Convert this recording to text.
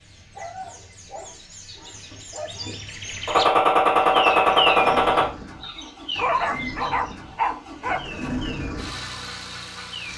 (no speech)